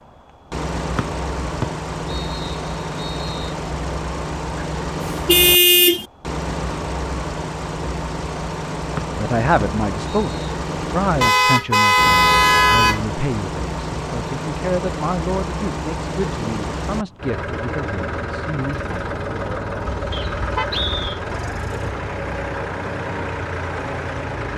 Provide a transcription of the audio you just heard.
That I have at my disposal. Rise, Sancho, my son. I will repay you for this, by taking care that my lord the Duke makes good to me the promised gift of the Governor as soon as possible.